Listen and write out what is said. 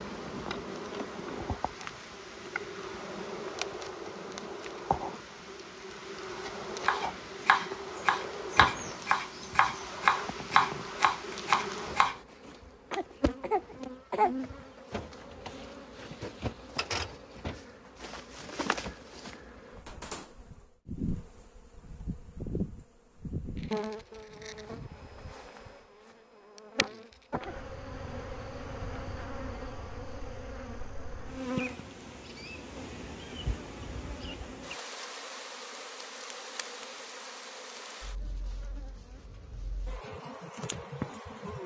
(no speech)